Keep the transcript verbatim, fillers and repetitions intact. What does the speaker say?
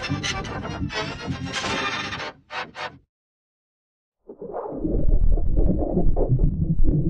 (no speech)